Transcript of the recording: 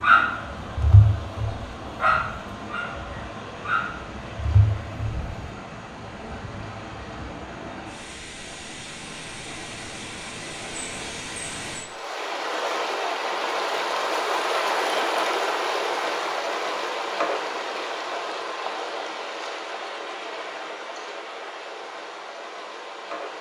(no speech)